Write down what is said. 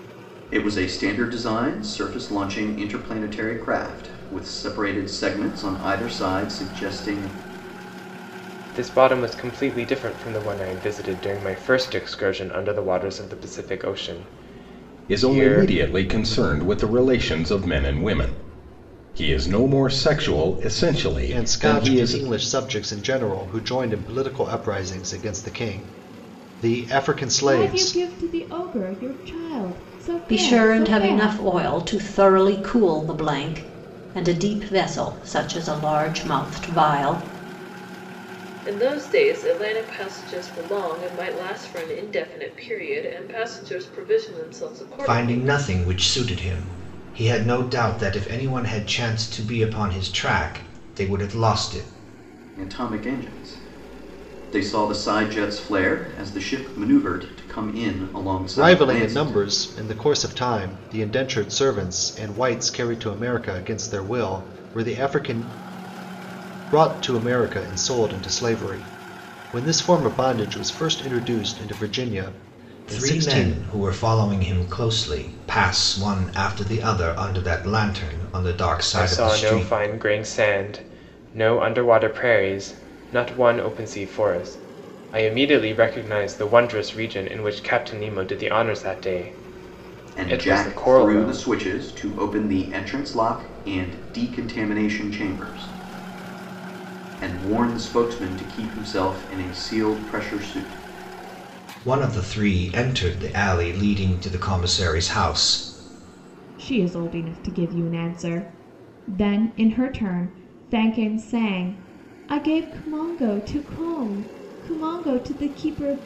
It was a standard design, surface-launching interplanetary craft, with separated segments on either side suggesting... This bottom was completely different from the one I had visited during my first excursion under the waters of the Pacific Ocean. Is only immediately concerned with the relations of men and women. He is no more sexual, essentially, and Scotch and English subjects in general who joined in political uprisings against the king. The African slaves... Why do you give to the ogre your child? So be sure and have enough oil to thoroughly cool the blank, and a deep vessel, such as a large-mouthed vial. In those days, Atlantic passages were long and might last for an indefinite period, and passengers provisioned themselves accordingly. Finding nothing which suited him, he had no doubt that if anyone had chanced to be upon his track, they would have lost it. Atomic engines. They saw the side jets flare as the ship maneuvered to come in alongside. Rivaling in numbers, in the course of time, the indentured servants and whites carried to America against their will were the African brought to America and sold into slavery. When this form of bondage was first introduced into Virginia, 3 men who were following him closely passed one after the other under that lantern on the dark side of the street. I saw no fine grained sand, no underwater prairies, not one open sea forest. I immediately recognized the wondrous region in which Captain Nemo did the honors that day. And Jack threw the switches to open the entrance lock and decontamination chambers, and warned the spokesman to keep himself in a sealed pressure suit. One of the 3 entered the alley leading to the commissary's house. She is old enough to give you an answer. Then, in her turn, Thankin sang, I gave Kumongo to Kong, Kumongo to the keeper of